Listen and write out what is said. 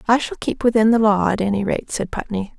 "I shall keep within the law, at any rate," said Putney.